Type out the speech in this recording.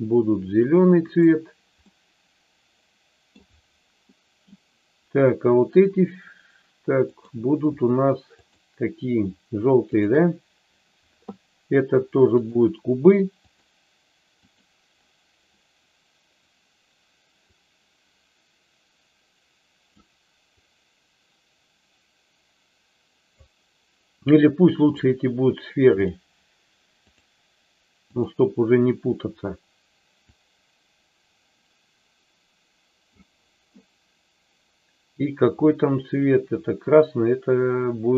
будут зеленый цвет. Так, а вот эти так будут у нас такие желтые, да? Это тоже будут кубы. Или пусть лучше эти будут сферы. Ну, чтоб уже не путаться. И какой там цвет? Это красный, это будет